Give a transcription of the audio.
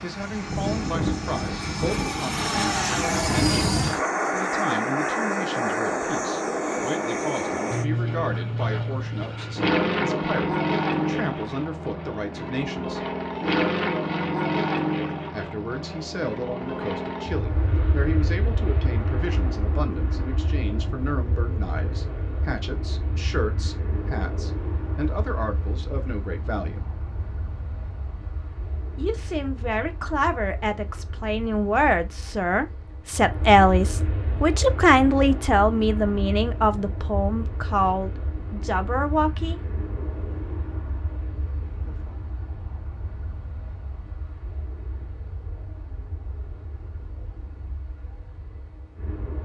is having fallen by surprise both continents at a time when the two nations were at peace, rightly caused them to be regarded by a portion of society as a pirate who tramples underfoot the rights of nations. Afterwards, he sailed along the coast of Chile, where he was able to obtain provisions in abundance in exchange for Nuremberg knives, hatchets, shirts, hats, and other articles of no great value. You seem very clever at explaining words, sir, said Alice. Would you kindly tell me the meaning of the poem called Jabberwocky?